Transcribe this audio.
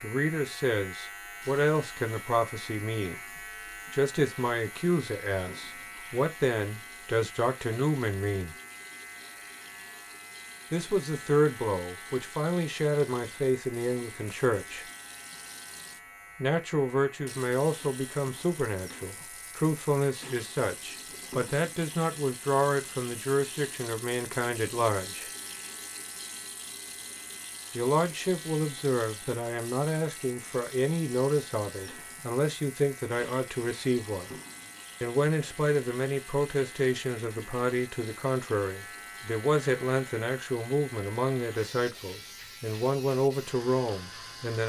The reader says, what else can the prophecy mean? Just as my accuser asks, what then does Dr. Newman mean? This was the third blow, which finally shattered my faith in the Anglican Church. Natural virtues may also become supernatural. Truthfulness is such, but that does not withdraw it from the jurisdiction of mankind at large. Your Lordship will observe that I am not asking for any notice of it, unless you think that I ought to receive one. And when, in spite of the many protestations of the party to the contrary, there was at length an actual movement among their disciples, and one went over to Rome, and then